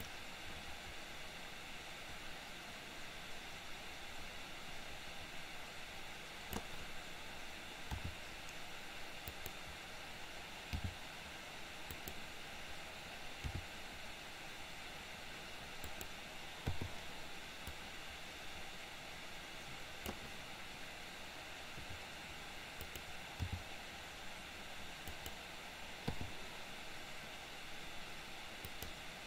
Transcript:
(no speech)